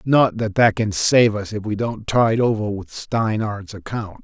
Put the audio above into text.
Not that that can save us if we don't tie it over with Steinhardt's account.